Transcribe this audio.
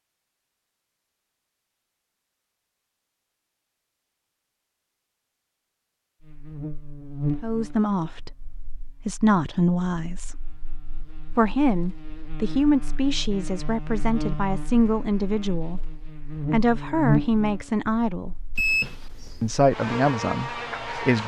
Hose them oft is not unwise. For him, the human species is represented by a single individual, and of her he makes an idol. In sight of the Amazon is